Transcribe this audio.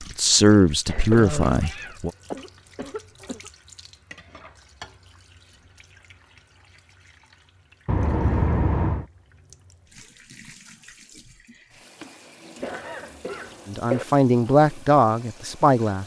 It serves to purify. And I'm finding Black Dog at the spyglass.